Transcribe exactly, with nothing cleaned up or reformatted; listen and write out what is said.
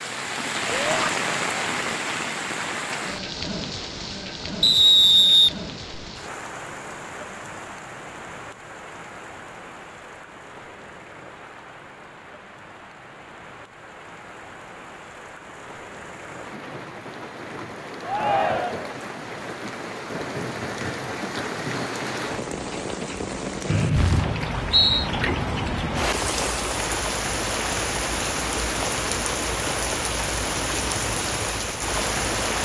(no speech)